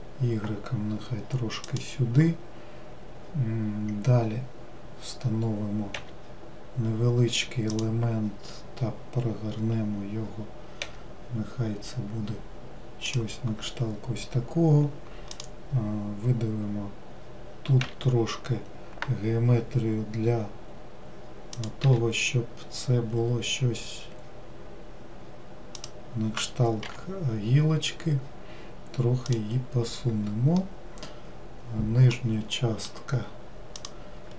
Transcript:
ігреком нехай трошки сюди. Далі встановимо невеличкий елемент та перегорнемо його. Нехай це буде щось на кшталт ось такого. Видавимо тут трошки геометрію для того, щоб це було щось на кшталт гілочки. Трохи її посунемо. Нижня частка